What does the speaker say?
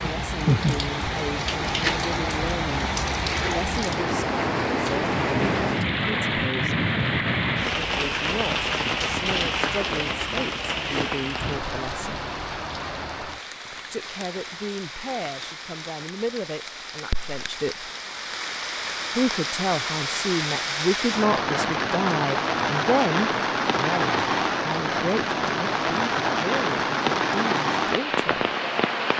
lesson making and living learning. The lesson of self improvement principles. It was not the small struggling states who were being taught the lesson. Took care that the green pear should come down in the middle of it, and that clenched it. Who could tell how soon that wicked Marquis would die, and then, how great would be the joy of the Queen's daughter?